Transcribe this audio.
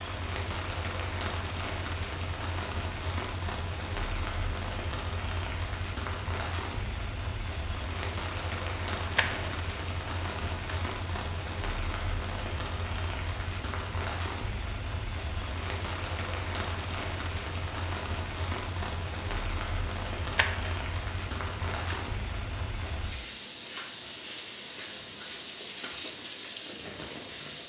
(no speech)